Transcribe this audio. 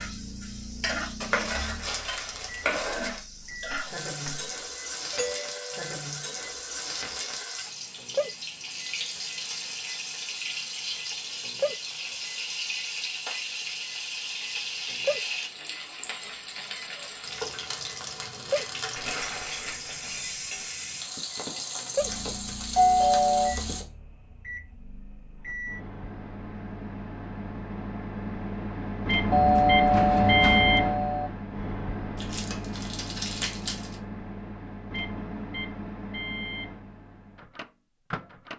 (no speech)